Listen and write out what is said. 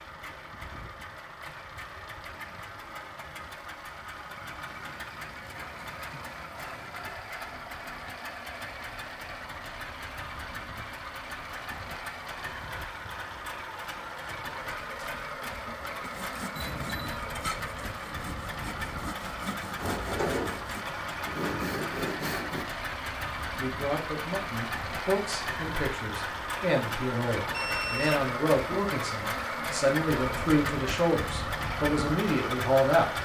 We brought the mutton, folks, and pictures, and the oil. The man on the rope, Wilkinson, suddenly went free to the shoulders, but was immediately hauled out.